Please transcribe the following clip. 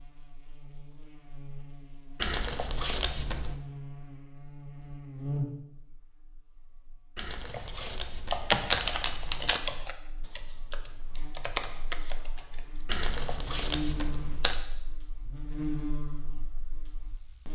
(no speech)